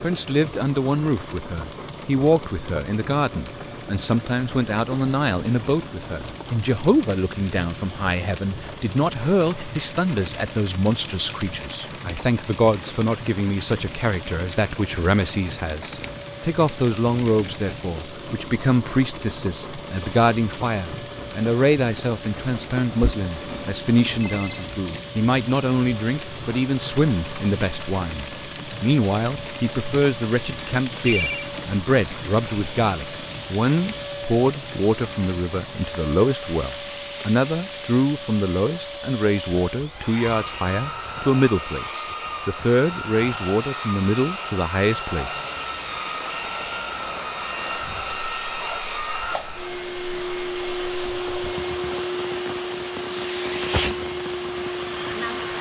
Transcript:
Prince lived under one roof with her. He walked with her in the garden, and sometimes went out on the Nile in a boat with her. And Jehovah, looking down from high heaven, did not hurl his thunders at those monstrous creatures. I thank the gods for not giving me such a character as that which Rameses has. Take off those long robes, therefore, which become priestesses and the guarding fire, and array thyself in transparent muslin, as Phoenician dancers do. He might not only drink, but even swim in the best wine. Meanwhile, he prefers the wretched camp beer, and bread rubbed with garlic. One poured water from the river into the lowest well. Another drew from the lowest and raised water 2 yards higher to a middle place. The third raised water from the middle to the highest place.